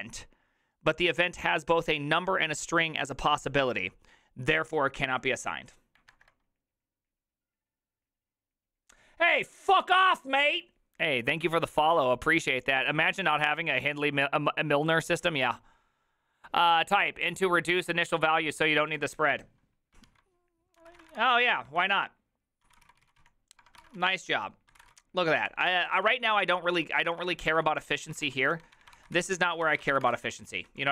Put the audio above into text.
but the event has both a number and a string as a possibility. Therefore, it cannot be assigned. Hey, fuck off, mate! Hey, thank you for the follow. Appreciate that. Imagine not having a Hindley-Milner system. Yeah. Type into reduce initial value so you don't need the spread. Oh, yeah. Why not? Nice job. Look at that. I right now I don't really care about efficiency here. This is not where I care about efficiency. You know